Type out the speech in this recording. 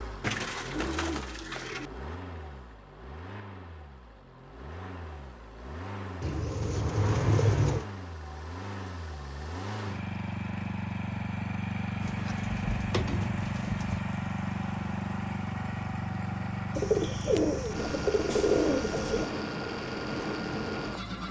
(no speech)